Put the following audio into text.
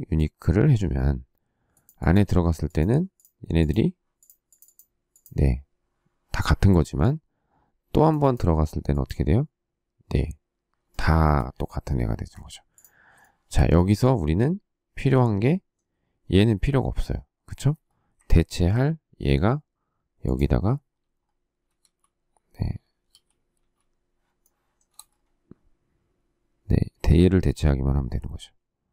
유니크를 해주면 안에 들어갔을 때는 얘네들이 네, 다 같은 거지만 또 한 번 들어갔을 때는 어떻게 돼요? 네, 다 똑같은 애가 되는 거죠. 자, 여기서 우리는 필요한 게 얘는 필요가 없어요. 그쵸? 대체할 얘가 여기다가 네, 얘를 대체하기만 하면 되는 거죠.